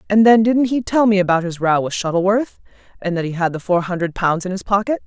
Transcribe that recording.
And then didn't he tell me about his row with Shuttleworth, and that he had the 400 pounds in his pocket?